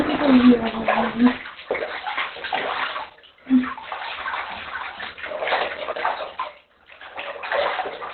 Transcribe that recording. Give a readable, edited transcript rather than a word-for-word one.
(no speech)